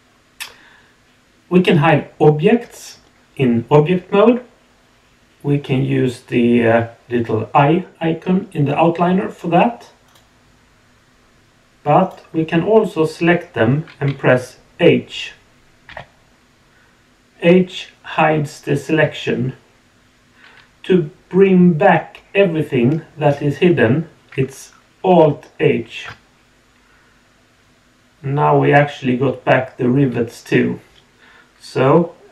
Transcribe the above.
We can hide objects in object mode. We can use the little eye icon in the outliner for that. But we can also select them and press H. H hides the selection. To bring back everything that is hidden, it's Alt H. Now we actually got back the rivets too. So